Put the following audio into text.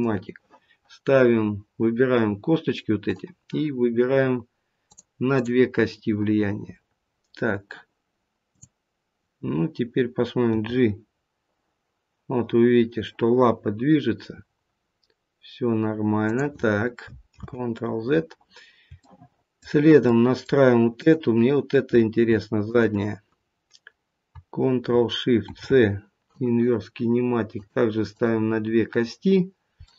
матик. Ставим, выбираем косточки вот эти и выбираем на 2 кости влияния. Так. Ну, теперь посмотрим G. Вот вы видите, что лапа движется. Все нормально. Так. Ctrl-Z. Следом настраиваем вот эту. Мне вот это интересно, задняя. Ctrl-Shift-C. Инверс кинематик. Также ставим на 2 кости.